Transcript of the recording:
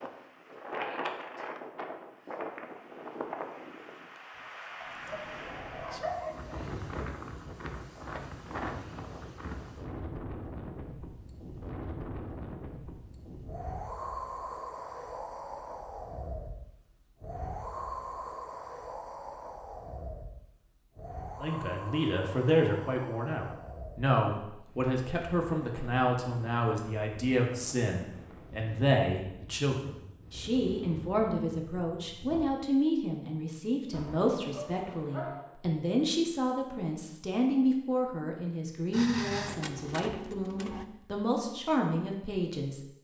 Lenka and Lita, for theirs are quite worn out. No, what has kept her from the canal till now is the idea of Sin, and they, the children. She, informed of his approach, went out to meet him and received him most respectfully. And then she saw the prince standing before her in his green dress and his white plume, the most charming of pages.